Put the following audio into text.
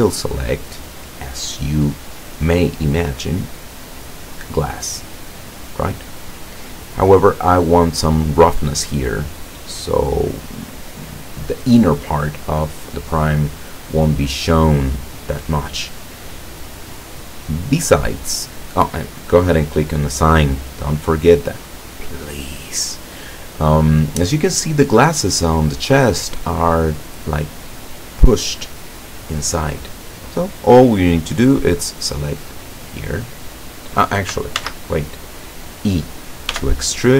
will select, as you may imagine, glass, right? However, I want some roughness here, so the inner part of the prime won't be shown that much. Besides, and go ahead and click on assign, don't forget that, please. As you can see, the glasses on the chest are like pushed inside, so all we need to do is select here, actually wait, E to extrude,